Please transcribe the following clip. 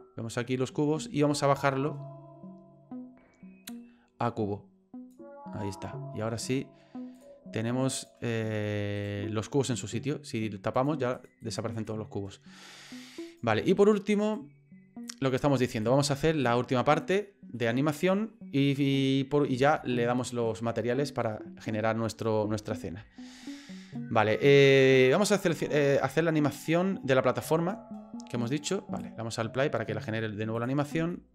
Vemos aquí los cubos y vamos a bajarlo a cubo. Ahí está. Y ahora sí tenemos los cubos en su sitio. Si tapamos ya desaparecen todos los cubos. Vale, y por último, lo que estamos diciendo, vamos a hacer la última parte de animación y ya le damos los materiales para generar nuestra escena. Vale, vamos a hacer la animación de la plataforma que hemos dicho. Vale, vamos al play para que la genere de nuevo la animación.